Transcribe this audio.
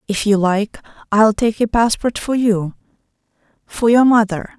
If you like, I'll take a passport for you. For your mother.